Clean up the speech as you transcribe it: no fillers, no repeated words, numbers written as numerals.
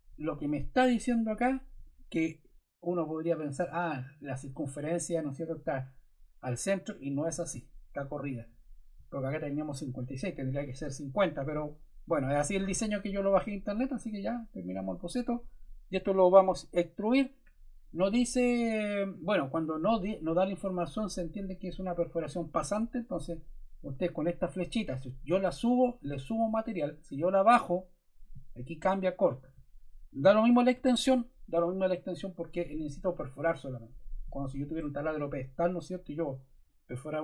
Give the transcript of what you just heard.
lo que me está diciendo acá, que uno podría pensar, la circunferencia, ¿no es cierto?, está al centro, y no es así, está corrida. Porque acá teníamos 56, tendría que ser 50, pero bueno, es así el diseño que yo lo bajé en internet, así que ya terminamos el boceto. Y esto lo vamos a extruir. Nos dice, bueno, cuando nos da la información se entiende que es una perforación pasante. Entonces usted con esta flechita, si yo la subo, le subo material. Si yo la bajo, aquí cambia corta. Da lo mismo la extensión, porque necesito perforar solamente. Cuando si yo tuviera un taladro pedestal, ¿no es cierto?, y yo perforaba